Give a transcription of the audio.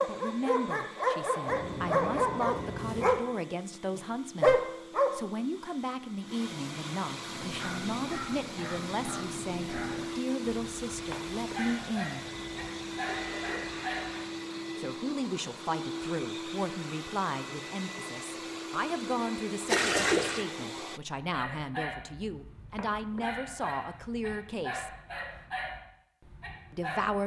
But remember, she said, I must lock the cottage door against those huntsmen. So when you come back in the evening and knock, I shall not admit you unless you say, Dear little sister, let me in. So really we shall fight it through, Wharton replied with emphasis. I have gone through the Secretary's statement, which I now hand over to you, and I never saw a clearer case. Devour